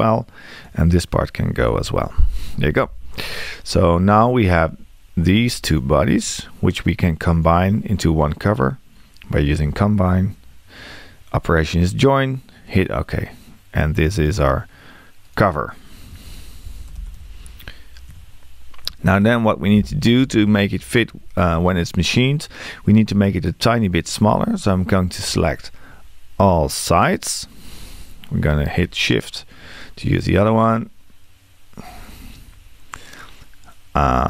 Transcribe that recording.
well, and this part can go as well. There you go. So now we have these two bodies, which we can combine into one cover by using combine. Operation is join, hit OK, and this is our cover. Now then, what we need to do to make it fit when it's machined, we need to make it a tiny bit smaller. So I'm going to select all sides. We're going to hit Shift to use the other one.